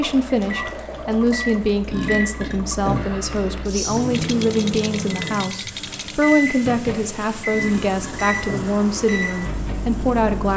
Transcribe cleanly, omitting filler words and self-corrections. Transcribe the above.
Finished, and Lucian being convinced that himself and his host were the only two living beings in the house, Berwin conducted his half-frozen guest back to the warm sitting room and poured out a glass of wine.